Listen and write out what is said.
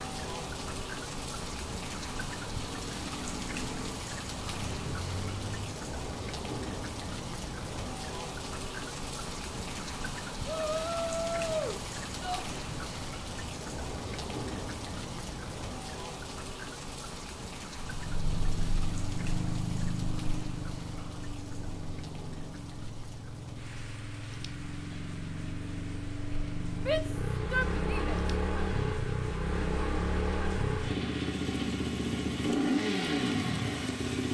(no speech)